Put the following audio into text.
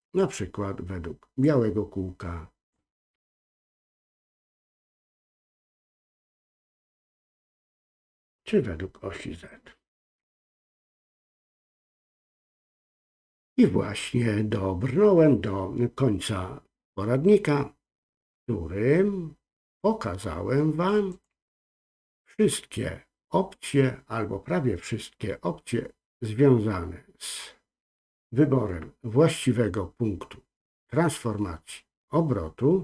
na przykład według białego kółka, czy według osi Z. I właśnie dobrnąłem do końca poradnika, w którym pokazałem Wam wszystkie opcje, albo prawie wszystkie opcje związane z wyborem właściwego punktu transformacji obrotu